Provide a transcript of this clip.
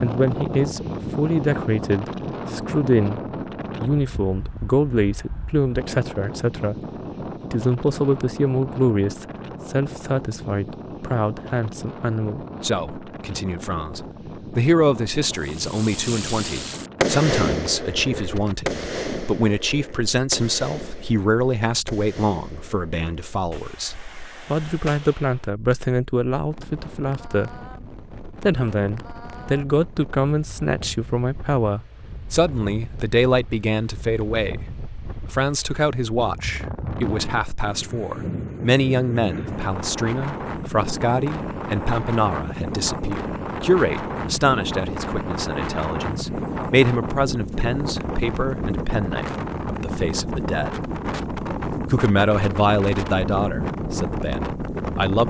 and when he is fully decorated, screwed in, uniformed, gold-laced, plumed, etc., etc., it is impossible to see a more glorious, self-satisfied, proud, handsome animal. So, continued Franz, the hero of this history is only 22. Sometimes a chief is wanted, but when a chief presents himself, he rarely has to wait long for a band of followers. But replied the planter, bursting into a loud fit of laughter. Tell him then, tell God to come and snatch you from my power. Suddenly, the daylight began to fade away. Franz took out his watch. It was 4:30. Many young men of Palestrina, Frascati, and Pampinara had disappeared. Curate, astonished at his quickness and intelligence, made him a present of pens, paper, and a penknife of the face of the dead. Cucumetto had violated thy daughter, said the bandit. I love